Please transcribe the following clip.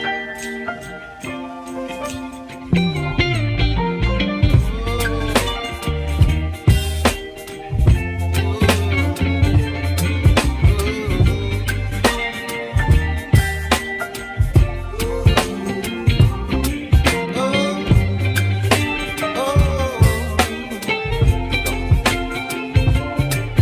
(no speech)